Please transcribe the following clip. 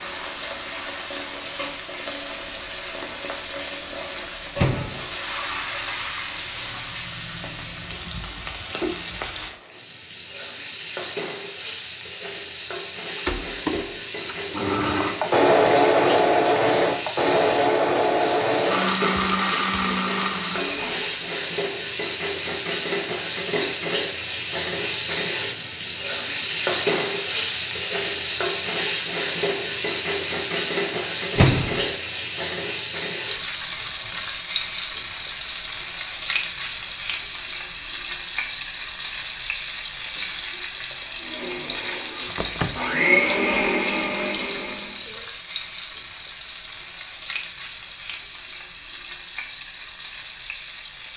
(no speech)